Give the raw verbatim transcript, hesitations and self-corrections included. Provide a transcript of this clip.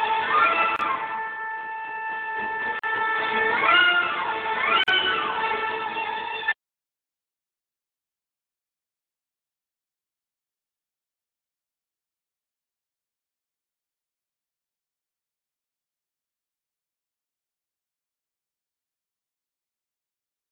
(no speech)